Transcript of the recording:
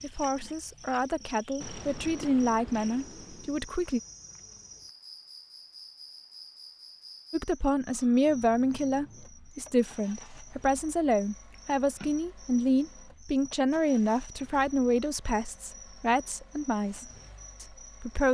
If horses or other cattle were treated in like manner, they would quickly looked upon as a mere vermin killer is different. Her presence alone, however skinny and lean, being generally enough to frighten away those pests, rats and mice.